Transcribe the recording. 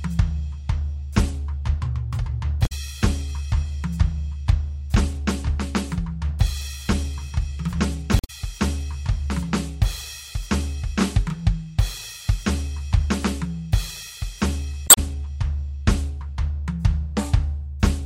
(no speech)